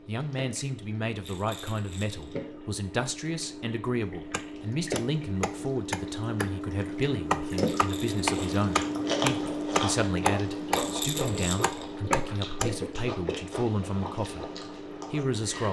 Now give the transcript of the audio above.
The young man seemed to be made of the right kind of metal, was industrious and agreeable, and Mr. Lincoln looked forward to the time when he could have Billy with him in a business of his own. He suddenly added, stooping down and picking up a piece of paper which had fallen from the coffin. "Here is a scroll.